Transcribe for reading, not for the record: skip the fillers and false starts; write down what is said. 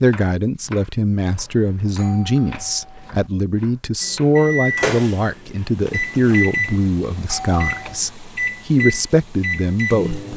Their guidance left him master of his own genius, at liberty to soar like the lark into the ethereal blue of the skies. He respected them both,